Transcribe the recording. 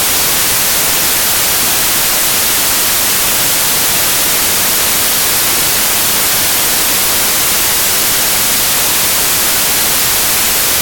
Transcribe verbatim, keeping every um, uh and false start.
(no speech)